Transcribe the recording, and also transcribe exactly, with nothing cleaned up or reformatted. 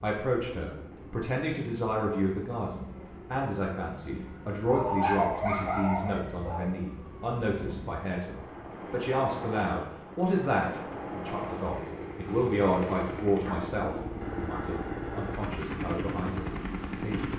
I approached her, pretending to desire a view of the garden, and, as I fancied, adroitly dropped Missus Dean's note onto her knee, unnoticed by Hareton. But she asked aloud, "What is that?" and chucked it off. "It will be odd if I thwart myself," I muttered, unconscious of how behind her. Maybe.